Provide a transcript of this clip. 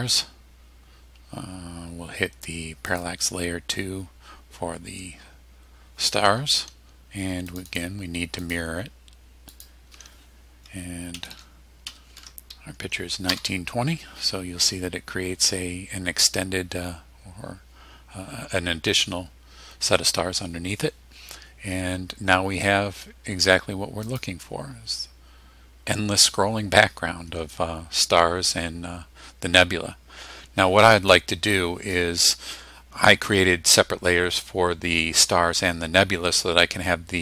We'll hit the parallax layer 2 for the stars, and again we need to mirror it, and our picture is 1920, so you'll see that it creates an extended an additional set of stars underneath it. And now we have exactly what we're looking for, is endless scrolling background of stars and the nebula. Now what I'd like to do is I created separate layers for the stars and the nebula so that I can have the